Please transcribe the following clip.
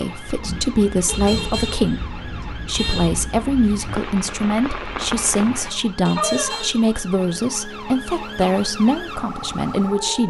fit to be the slave of a king. She plays every musical instrument, she sings, she dances, she makes verses. In fact, there is no accomplishment in which she